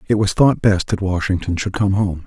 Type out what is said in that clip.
It was thought best that Washington should come home.